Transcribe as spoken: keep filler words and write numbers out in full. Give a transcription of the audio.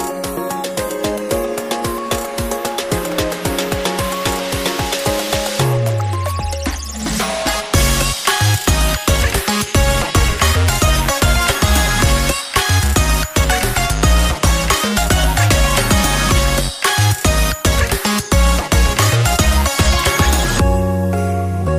(no speech)